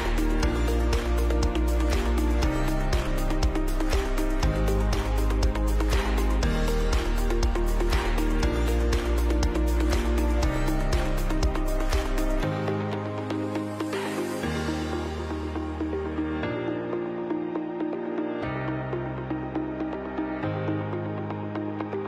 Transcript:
(no speech)